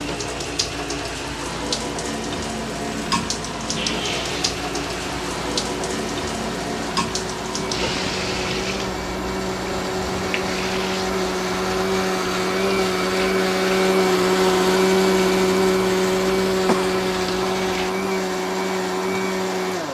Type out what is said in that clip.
(no speech)